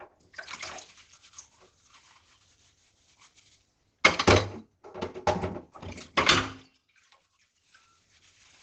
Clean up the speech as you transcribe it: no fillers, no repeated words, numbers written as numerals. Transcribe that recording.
(no speech)